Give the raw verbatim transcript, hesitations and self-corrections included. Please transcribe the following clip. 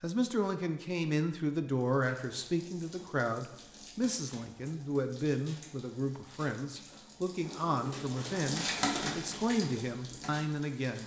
As Mister Lincoln came in through the door after speaking to the crowd, Missus Lincoln, who had been, with a group of friends, looking on from within, exclaimed to him again and again,